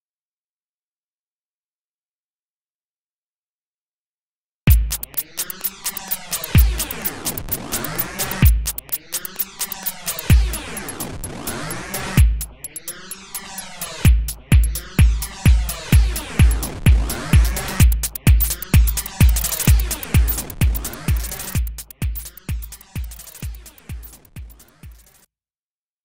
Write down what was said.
(no speech)